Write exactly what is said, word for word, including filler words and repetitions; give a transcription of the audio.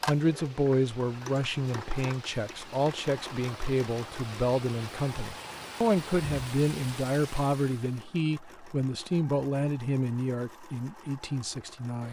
Hundreds of boys were rushing and paying checks, all checks being payable to Belden and Company. No one could have been in dire poverty than he when the steamboat landed him in New York in eighteen sixty-nine.